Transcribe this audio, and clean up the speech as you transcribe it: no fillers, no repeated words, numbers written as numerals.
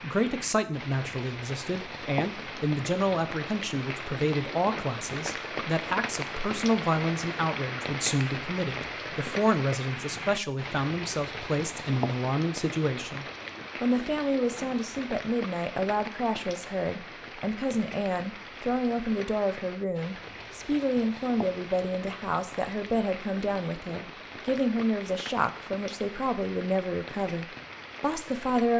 Great excitement naturally existed, and, in the general apprehension which pervaded all classes, that acts of personal violence and outrage would soon be committed, the foreign residents especially found themselves placed in an alarming situation. When the family was sound asleep at midnight a loud crash was heard, and Cousin Ann, throwing open the door of her room, speedily informed everybody in the house that her bed had come down with her, giving her nerves a shock from which they probably would never recover. "Lost the father